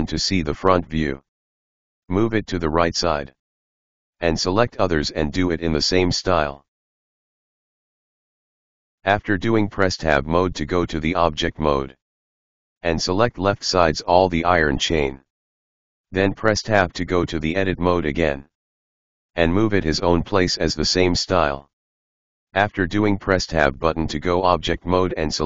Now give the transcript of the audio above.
to see the front view. Move it to the right side. And select others and do it in the same style. After doing, press Tab mode to go to the object mode. And select left sides all the iron chain. Then press Tab to go to the edit mode again. And move it his own place as the same style. After doing, press Tab button to go object mode and select